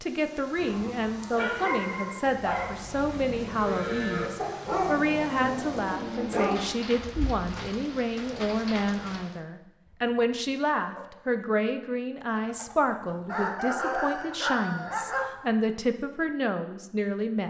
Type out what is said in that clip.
to get the ring, and though Fleming had said that for so many Hallow Eves, Maria had to laugh and say she didn't want any ring or man either. And when she laughed, her gray-green eyes sparkled with disappointed shyness, and the tip of her nose nearly met